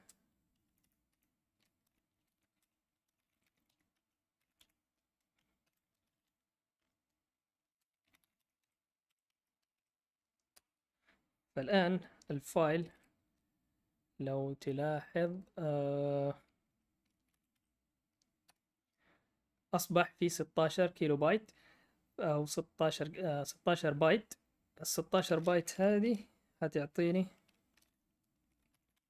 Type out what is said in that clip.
فالآن الفايل لو تلاحظ أصبح في 16 كيلو بايت أو 16 بايت. ال 16 بايت هذه هتعطيني